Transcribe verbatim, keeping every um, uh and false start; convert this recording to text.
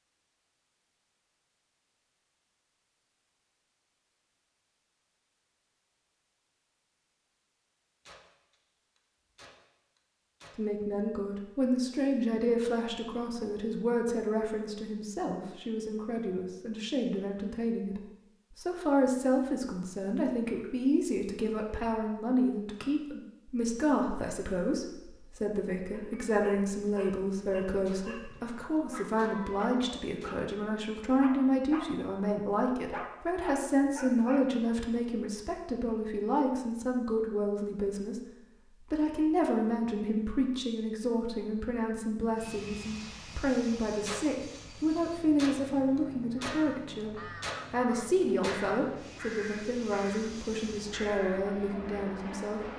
To make none good, when the strange idea flashed across her that his words had reference to himself, she was incredulous and ashamed of entertaining it. So far as self is concerned, I think it would be easier to give up power and money than to keep them. Miss Garth, I suppose, said the vicar, examining some labels very closely. Of course, if I am obliged to be a clergyman, I shall try and do my duty, though I mayn't like it. Fred has sense and knowledge enough to make him respectable if he likes in some good worldly business, but I can never imagine him preaching and exhorting and pronouncing blessings and praying by the sick without feeling as if I were looking at a caricature. I'm a seedy old fellow, said the vicar, rising, pushing his chair away and looking down at himself.